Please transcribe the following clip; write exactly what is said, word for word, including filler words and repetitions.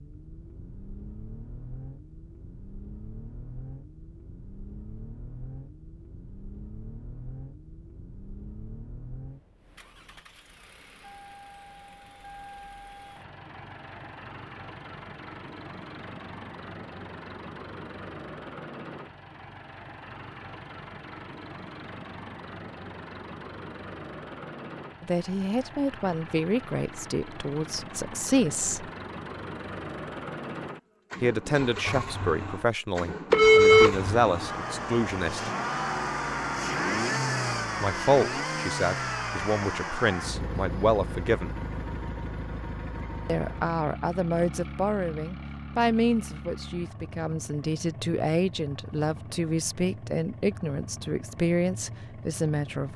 That he had made one very great step towards success. He had attended Shaftesbury professionally and had been a zealous exclusionist. My fault, she said, is one which a prince might well have forgiven. There are other modes of borrowing, by means of which youth becomes indebted to age and love to respect and ignorance to experience is a matter of